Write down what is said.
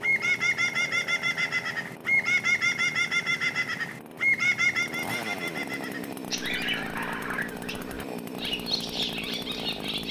(no speech)